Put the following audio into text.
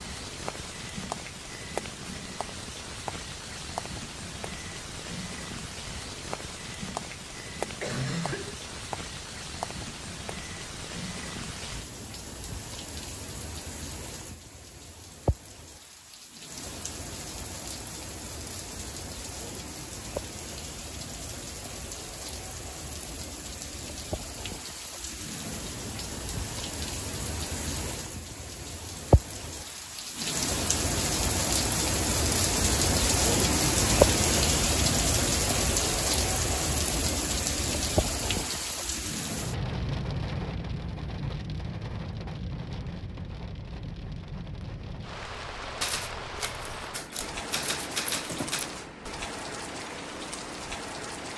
(no speech)